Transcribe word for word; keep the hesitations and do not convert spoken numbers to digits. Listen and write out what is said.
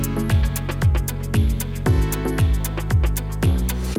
(no speech)